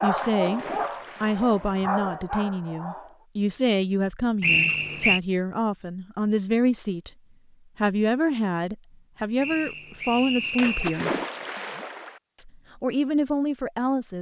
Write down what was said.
You say, I hope I am not detaining you. You say you have come here, sat here often, on this very seat. Have you ever fallen asleep here? Or even if only for Alice's